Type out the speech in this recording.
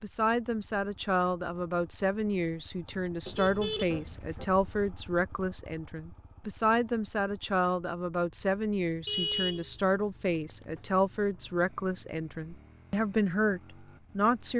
Beside them sat a child of about 7 years who turned a startled face at Telford's reckless entrance. Beside them sat a child of about 7 years who turned a startled face at Telford's reckless entrance. They have been hurt, not seriously.